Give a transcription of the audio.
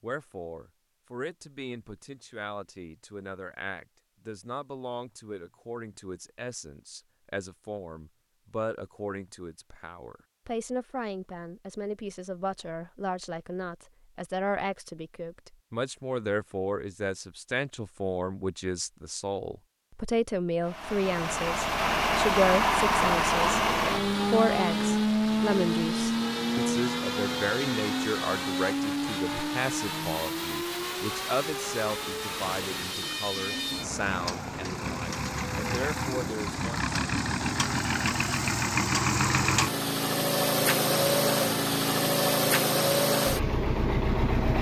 Wherefore, for it to be in potentiality to another act does not belong to it according to its essence as a form, but according to its power. Place in a frying pan as many pieces of butter, large like a nut, as there are eggs to be cooked. Much more therefore is that substantial form which is the soul. Potato meal 3 ounces, sugar 6 ounces, 4 eggs, lemon juice. Sentences of their very nature are directed to the passive quality, which of itself is divided into color, sound, and light. And therefore there is one.